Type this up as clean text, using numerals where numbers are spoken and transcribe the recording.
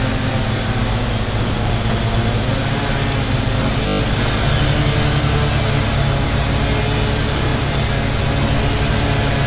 (no speech)